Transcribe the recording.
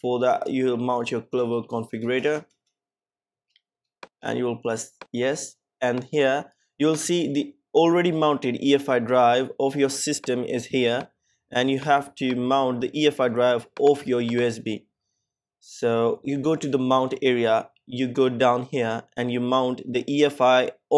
For that, you will mount your Clover configurator and you will press yes, and here you will see the already mounted EFI drive of your system is here, and you have to mount the EFI drive of your USB. So you go to the mount area, you go down here and you mount the EFI